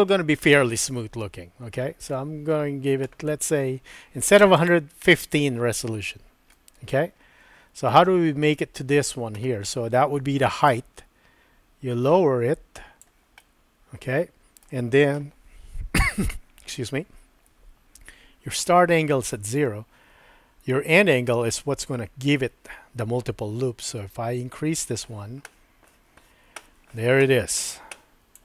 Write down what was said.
going to be fairly smooth looking. Okay, so I'm going to give it, let's say, instead of 115 resolution. Okay, so how do we make it to this one here? So that would be the height. You lower it, okay, and then excuse me, your start angle is at 0. Your end angle is what's going to give it the multiple loops. So if I increase this one, there it is.